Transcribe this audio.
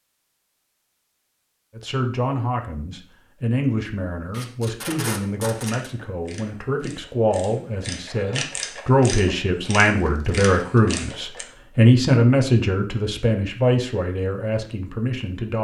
that Sir John Hawkins, an English mariner, was cruising in the Gulf of Mexico when a terrific squall, as he said, drove his ships landward to Veracruz, and he sent a messenger to the Spanish viceroy there asking permission to dock.